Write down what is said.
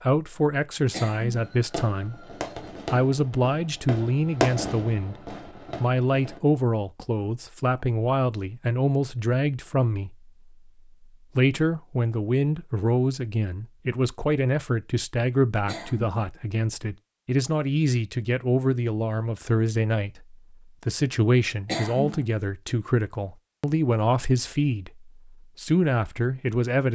out for exercise at this time, I was obliged to lean against the wind, my light overall clothes flapping wildly and almost dragged from me. Later, when the wind rose again, it was quite an effort to stagger back to the hut against it. It is not easy to get over the alarm of Thursday night. The situation is altogether too critical. He went off his feed. Soon after, it was evident